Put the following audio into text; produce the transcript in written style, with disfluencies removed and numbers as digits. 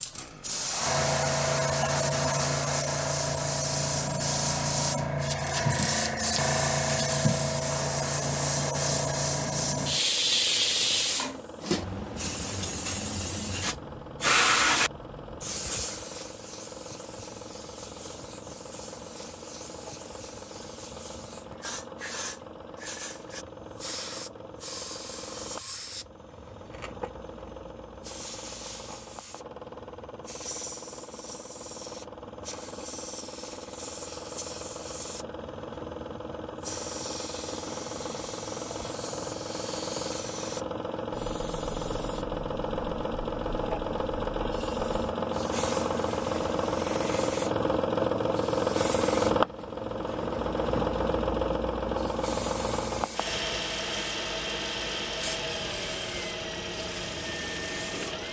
(no speech)